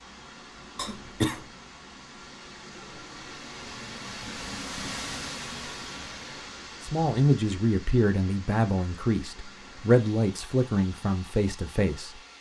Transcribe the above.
Small images reappeared and the babble increased, red lights flickering from face to face.